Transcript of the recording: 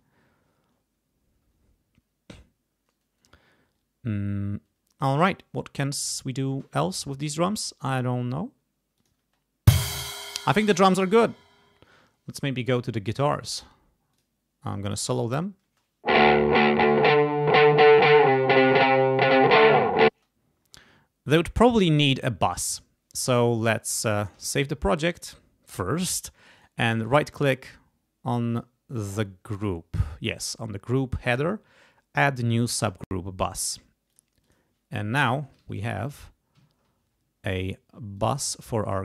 All right, what can we do else with these drums? I don't know. I think the drums are good. Let's maybe go to the guitars. I'm gonna solo them. They would probably need a bass. So let's save the project first and right-click on the group. Yes, on the group header, add new subgroup bass. And now we have a bass for our